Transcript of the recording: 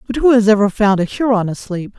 But who has ever found a Huron asleep?